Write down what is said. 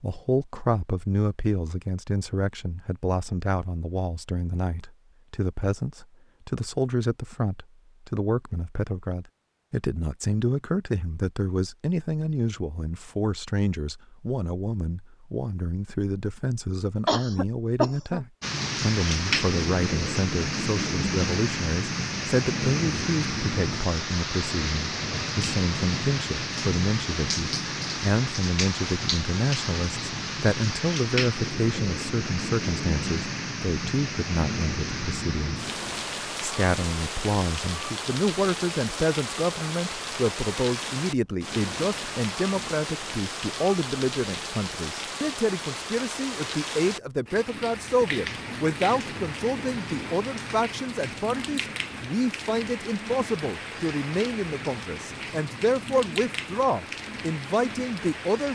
A whole crop of new appeals against insurrection had blossomed out on the walls during the night, to the peasants, to the soldiers at the front, to the workmen of Petrograd. It did not seem to occur to him that there was anything unusual in 4 strangers, one a woman, wandering through the defenses of an army awaiting attack. Undermen for the right and center socialist revolutionaries said that they refused to take part in the proceeding. The same from Kinship for the Mensheviki, and from the Mensheviki internationalists, that until the verification of certain circumstances, they too could not enter the proceedings. Scattering applause and the new workers' and peasants' government will propose immediately a just and democratic peace to all the belligerent countries. Military conspiracy with the aid of the Petrograd Soviet. Without consulting the other factions and parties, we find it impossible to remain in the Congress and therefore withdraw, inviting the other